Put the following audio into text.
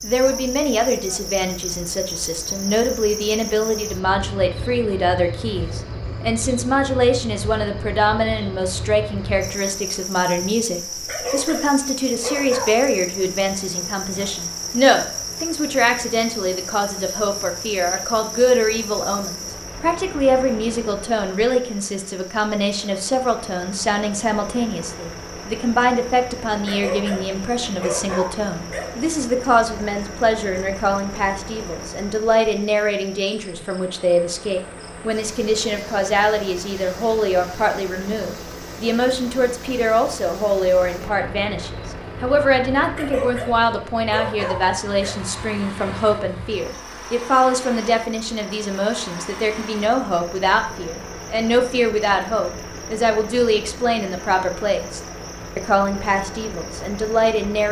There would be many other disadvantages in such a system, notably the inability to modulate freely to other keys. And since modulation is one of the predominant and most striking characteristics of modern music, this would constitute a serious barrier to advances in composition. Note, things which are accidentally the causes of hope or fear are called good or evil omens. Practically every musical tone really consists of a combination of several tones sounding simultaneously, the combined effect upon the ear giving the impression of a single tone. This is the cause of men's pleasure in recalling past evils, and delight in narrating dangers from which they have escaped. When this condition of causality is either wholly or partly removed, the emotion towards Peter also wholly or in part vanishes. However, I do not think it worthwhile to point out here the vacillations springing from hope and fear. It follows from the definition of these emotions that there can be no hope without fear, and no fear without hope, as I will duly explain in the proper place. Recalling past evils, and delight in narrating